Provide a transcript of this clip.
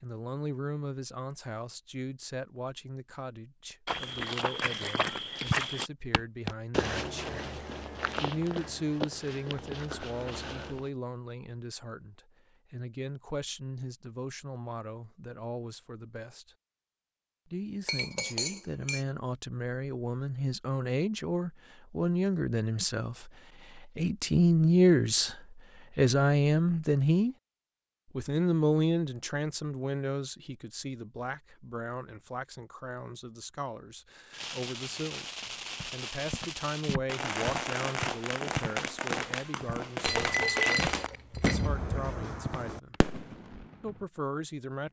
In the lonely room of his aunt's house, Jude sat watching the cottage of the widow Edlin as it disappeared behind the night shade. He knew that Sue was sitting within its walls equally lonely and disheartened, and again questioned his devotional motto that all was for the best. "Do you think, Jude, that a man ought to marry a woman his own age, or one younger than himself? 18 years as I am than he?" Within the mullioned and transomed windows he could see the black, brown, and flaxen crowns of the scholars over the sills, and to pass the time away he walked down to the level terrace where the Abbey gardens once had stood, his heart throbbing in spite of him. He still prefers either